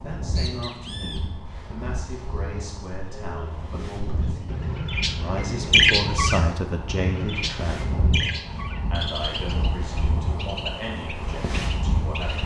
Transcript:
That same afternoon, the massive grey square tower of Bournemouth Cathedral rises before the sight of a jaded traveller, and I don't presume to offer any objection to what I